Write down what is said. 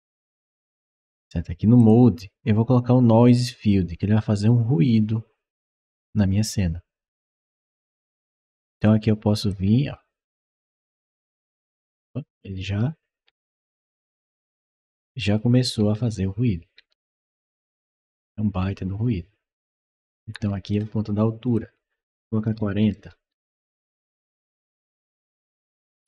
Certo? Aqui no Mode, eu vou colocar o Noise Field, que ele vai fazer um ruído na minha cena. Então aqui eu posso vir, ó. Ele já começou a fazer o ruído. É um baita no ruído. Então aqui é o ponto da altura. Vou colocar 40.